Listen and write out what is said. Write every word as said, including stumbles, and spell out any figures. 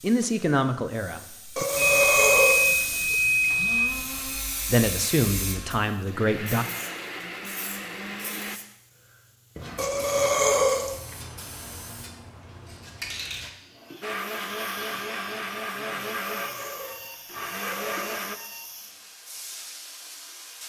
In this economical era, than it assumed in the time of the great Dot.